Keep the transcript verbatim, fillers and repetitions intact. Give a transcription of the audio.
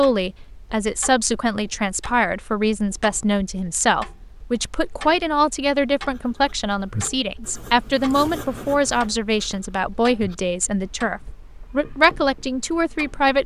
slowly, as it subsequently transpired for reasons best known to himself, which put quite an altogether different complexion on the proceedings. After the moment before his observations about boyhood days and the turf, re- recollecting two or three private